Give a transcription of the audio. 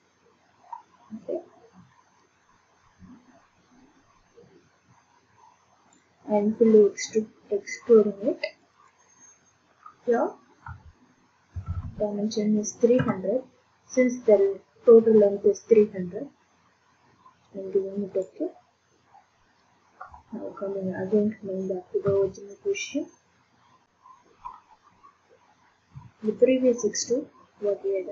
Okay. And fully extruding it. Here dimension is 300. Since the total length is 300, I'm giving it OK. Now coming back to the original position. The previous extrude what we had